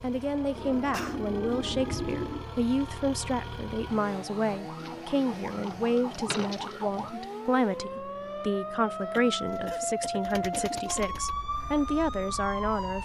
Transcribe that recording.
And again they came back when Will Shakespeare, a youth from Stratford 8 miles away, came here and waved his magic wand. Calamity, the conflagration of 1666, and the others are in honor of